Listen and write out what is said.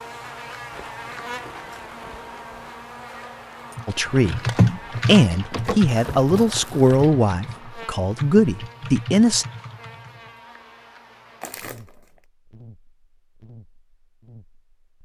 Tree. And he had a little squirrel wife called Goody, the innocent.